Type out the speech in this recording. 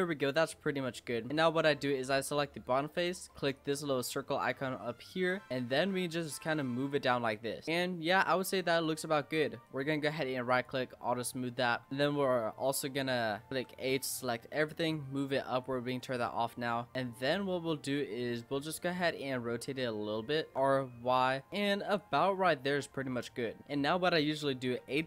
There we go, that's pretty much good. And now what I do is I select the bottom face, click this little circle icon up here, and then we just kind of move it down like this. And yeah, I would say that looks about good. We're gonna go ahead and right click, auto smooth that, and then we're also gonna click A to select everything, move it upward. We can turn that off now, and then what we'll do is we'll just go ahead and rotate it a little bit, R, Y, and about right there is pretty much good. And now what I usually do, A